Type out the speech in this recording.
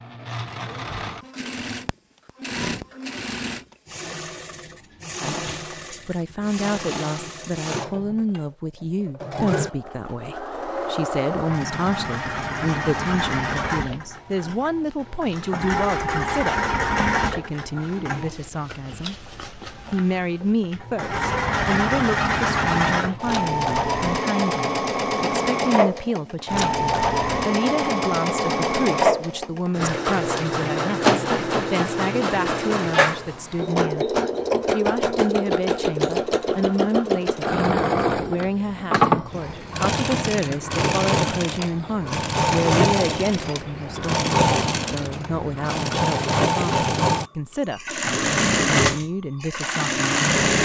But I found out at last that I had fallen in love with you." "Don't speak that way," she said, almost harshly, under the tension of her feelings. "There's one little point you'll do well to consider," she continued in bitter sarcasm. "He married me first." Another looked at the stranger inquiringly and kindly, expecting an appeal for charity. Anita had glanced at the proofs which the woman had thrust into her hands, then staggered back to a lounge that stood near. She rushed into her bedchamber, and a moment later came out, wearing her hat and cloak. After the service they followed the clergyman home, where Anita again told him her story, though not without much help from her father. "Consider," she continued in bitter sarcasm.